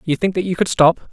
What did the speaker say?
You think that you could stop?